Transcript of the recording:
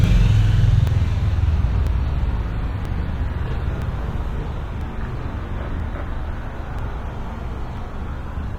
(no speech)